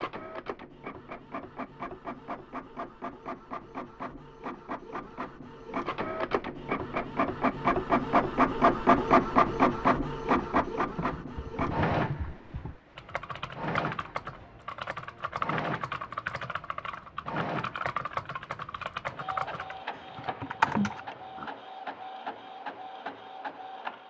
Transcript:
(no speech)